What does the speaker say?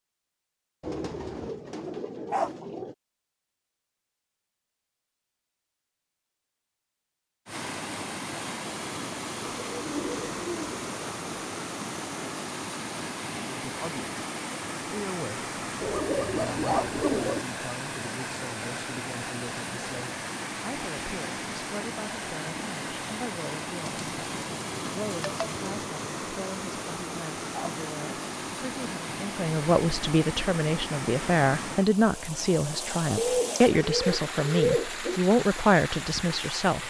Arthur appeared, escorted by his brother Hatch and by Roland the elder. Roland was surprised by him, throwing his bloody glances everywhere, for he had an inkling of what was to be the termination of the affair, and did not conceal his triumph. "Get your dismissal from me. You won't require to dismiss yourself,"